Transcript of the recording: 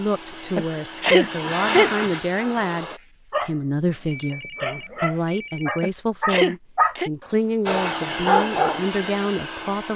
looked to where, scarce a rod behind the daring lad, came another figure, a light and graceful form, in clinging robes of blue and undergown of cloth